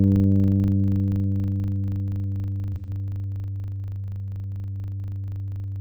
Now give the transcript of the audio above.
(no speech)